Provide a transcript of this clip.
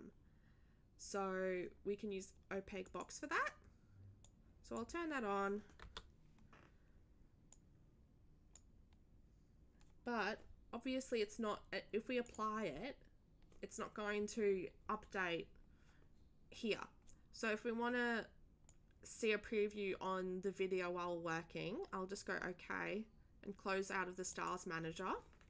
So we can use opaque box for that. So I'll turn that on. But obviously it's not, if we apply it, it's not going to update here. So if we want to see a preview on the video while working, I'll just go OK and close out of the Stars Manager.